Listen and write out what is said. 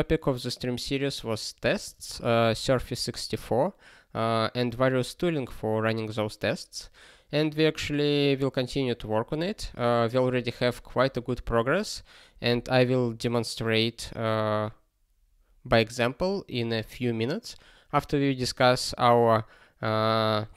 topic of the stream series was tests, Surface 64, and various tooling for running those tests. And we actually will continue to work on it. We already have quite a good progress, and I will demonstrate by example in a few minutes after we discuss our